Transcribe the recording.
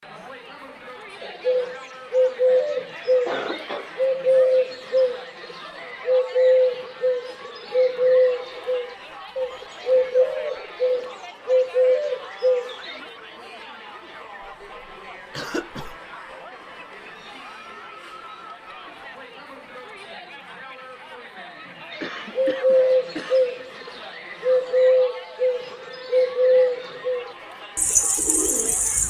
(no speech)